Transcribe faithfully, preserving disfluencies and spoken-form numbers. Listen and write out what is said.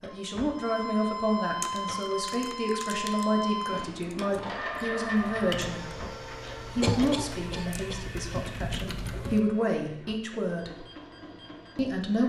But you shall not drive me off upon that, and so escape the expression of my deep gratitude. My... He was on the verge. He would not speak in the haste of his hot passion. He would weigh each word. And no